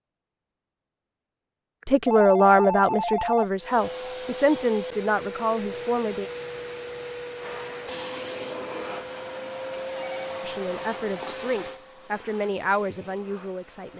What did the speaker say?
Particular alarm about Mr. Tulliver's health. The symptoms did not recall his former days. An effort of strength after many hours of unusual excitement.